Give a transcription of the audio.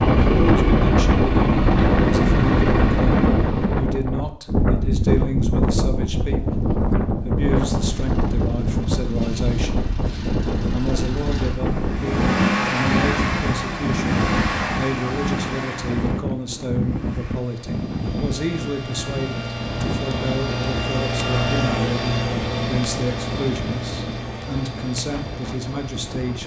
Rose mentioned was a filmmaker who did not, in his dealings with a savage people, abuse the strength derived from civilization, and as a lawgiver he, in the age of persecution, made religious liberty the cornerstone of a polity, was easily persuaded to forego all the thoughts of a penal law against the exclusionists, and to consent that His Majesty